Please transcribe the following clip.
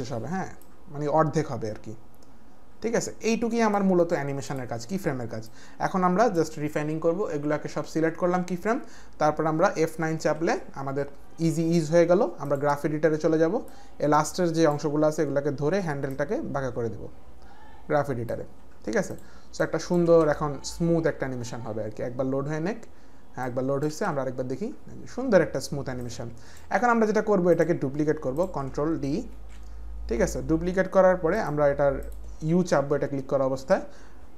হবে, হ্যাঁ মানে অর্ধেক হবে আর কি, ঠিক আছে। এইটুকুই আমার মূলত অ্যানিমেশনের কাজ, কি ফ্রেমের কাজ। এখন আমরা জাস্ট রিফাইনিং করব, এগুলোকে সব সিলেক্ট করলাম কি ফ্রেম, তারপর আমরা F9 চাপলে আমাদের ইজ হয়ে গেল। আমরা গ্রাফ এডিটারে চলে যাব, এই লাস্টের যে অংশগুলো আছে এগুলোকে ধরে হ্যান্ডেলটাকে বাঁকা করে দেব গ্রাফ এডিটারে, ঠিক আছে। সো একটা সুন্দর এখন স্মুথ একটা অ্যানিমেশন হবে আর কি। একবার লোড হয়ে নেক, হ্যাঁ একবার লোড হয়েছে, আমরা আরেকবার দেখি, সুন্দর একটা স্মুথ অ্যানিমেশন। এখন আমরা যেটা করব, এটাকে ডুপ্লিকেট করব, Ctrl D, ঠিক আছে। ডুপ্লিকেট করার পরে আমরা এটার ইউ চাপবো, এটা ক্লিক করা অবস্থায়